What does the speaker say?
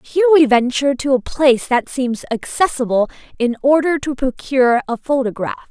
Here we venture to a place that seems accessible in order to procure a photograph.